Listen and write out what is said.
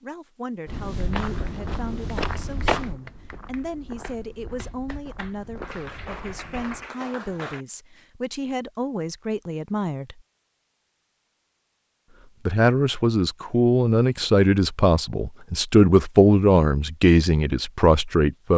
Ralph wondered how their neighbor had found it out so soon, and then he said it was only another proof of his friend's high abilities, which he had always greatly admired. But Hatteras was as cool and unexcited as possible, and stood with folded arms gazing at his prostrate foe.